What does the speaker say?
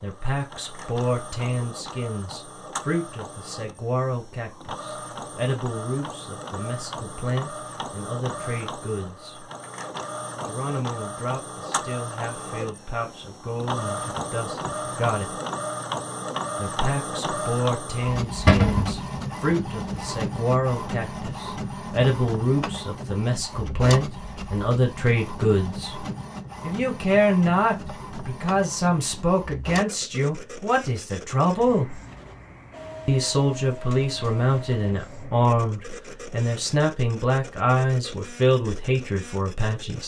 Their packs bore tanned skins, fruit of the saguaro cactus, edible roots of the mescal plant, and other trade goods. Geronimo dropped the still half-filled pouch of gold into the dust and forgot it. Their packs bore tanned skins, fruit of the saguaro cactus, edible roots of the mescal plant, and other trade goods. If you care not, because some spoke against you, what is the trouble? These soldier police were mounted and armed, and their snapping black eyes were filled with hatred for Apaches.